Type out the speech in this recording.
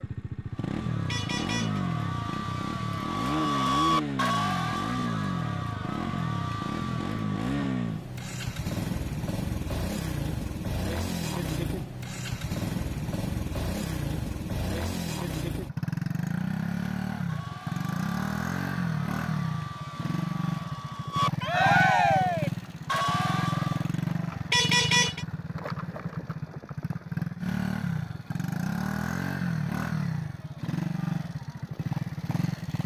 (no speech)